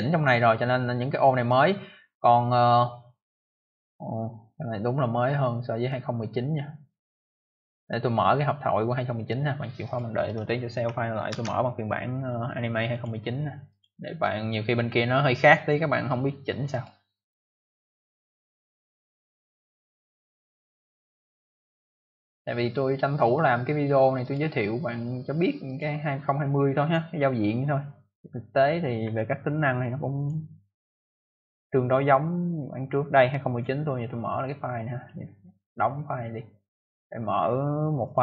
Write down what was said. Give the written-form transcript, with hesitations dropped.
trong này rồi, cho nên những cái ô này mới. Còn cái này đúng là mới hơn so với 2019 nha. Để tôi mở cái hộp thoại của 2019 nè, bạn chịu khó mình đợi tôi tí cho save file lại, tôi mở bằng phiên bản anime 2019 nè. Để bạn nhiều khi bên kia nó hơi khác tí, các bạn không biết chỉnh sao. Tại vì tôi tranh thủ làm cái video này tôi giới thiệu bạn cho biết cái 2020 thôi ha, cái giao diện thôi. Thực tế thì về các tính năng này nó cũng tương đối giống bản trước. Đây 2019 tôi mở lại cái file nè, đóng file đi để mở một file